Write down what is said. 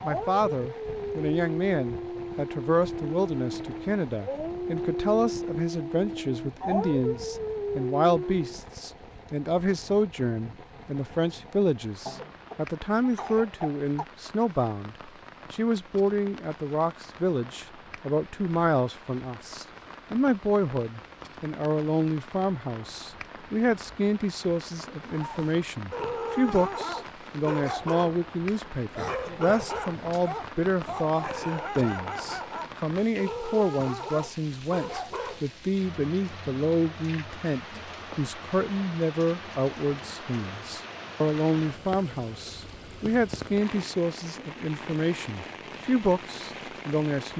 My father, when a young man, had traversed the wilderness to Canada, and could tell us of his adventures with Indians and wild beasts, and of his sojourn in the French villages. At the time referred to in Snow Bound, she was boarding at the Rocks village about 2 miles from us. In my boyhood, in our lonely farmhouse, we had scanty sources of information, few books, and only a small weekly newspaper. Rest from all bitter thoughts and things. How many a poor one's blessings went with thee beneath the low green tent, whose curtain never outward swings. Our lonely farmhouse, we had scanty sources of information, few books, and only a small